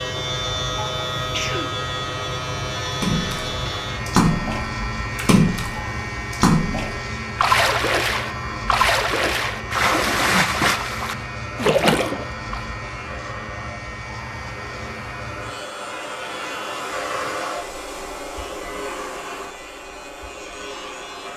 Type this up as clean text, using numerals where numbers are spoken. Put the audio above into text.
(no speech)